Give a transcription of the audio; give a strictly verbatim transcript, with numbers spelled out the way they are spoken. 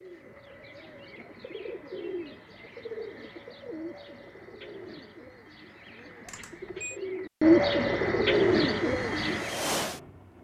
(no speech)